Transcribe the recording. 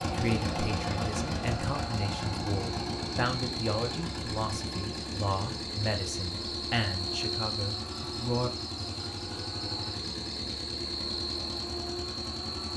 creating patriotism and confirmation toward, founded theology, philosophy, law, medicine, and Chicago Royal